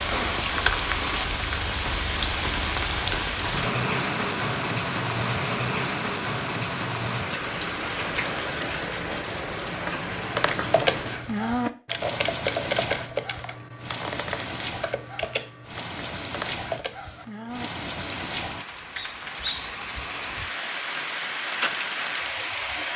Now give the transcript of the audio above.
(no speech)